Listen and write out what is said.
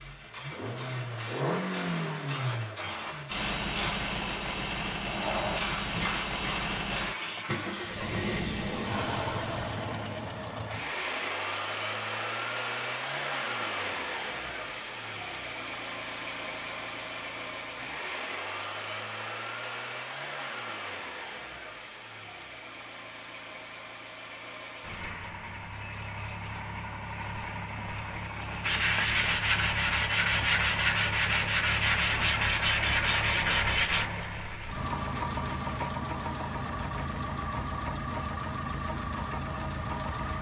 (no speech)